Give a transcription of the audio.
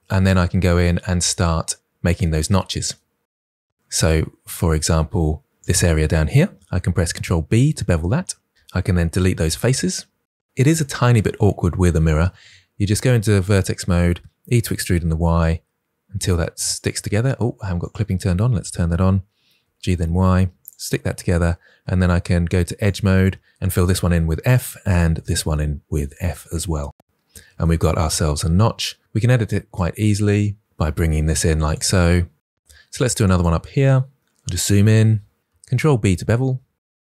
and then I can go in and start making those notches. So for example, this area down here, I can press Ctrl B to bevel that. I can then delete those faces. It is a tiny bit awkward with a mirror. You just go into vertex mode, E to extrude in the Y until that sticks together. Oh, I haven't got clipping turned on. Let's turn that on. G then Y, stick that together. And then I can go to edge mode and fill this one in with F and this one in with F as well. And we've got ourselves a notch. We can edit it quite easily by bringing this in like so. So let's do another one up here. I'll just zoom in, Ctrl B to bevel,